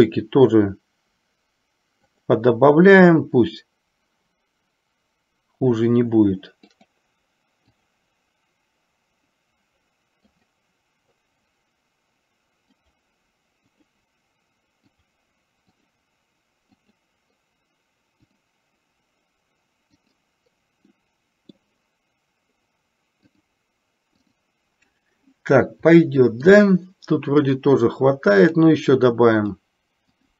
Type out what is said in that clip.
тоже подобавляем, пусть хуже не будет. Так, пойдет, да? Тут вроде тоже хватает, но еще добавим.